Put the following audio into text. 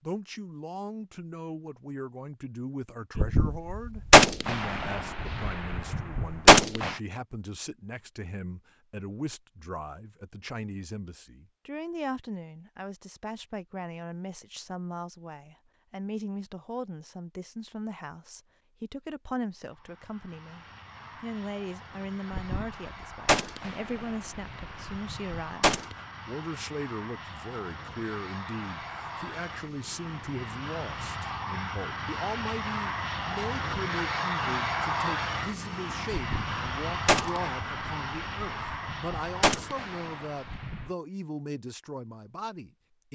"Don't you long to know what we are going to do with our treasure hoard?" Eva asked the Prime Minister one day when she happened to sit next to him at a whist drive at the Chinese Embassy. During the afternoon I was dispatched by Granny on a message some miles away, and meeting Mr. Hawdon some distance from the house, he took it upon himself to accompany me. Young ladies are in the minority at this moment, and everyone is snapped up as soon as she arrives. Walter Slater looked very queer indeed. He actually seemed to have lost in both. The Almighty may permit evil to take visible shape and walk abroad upon the earth. But I also know that, though evil may destroy my body,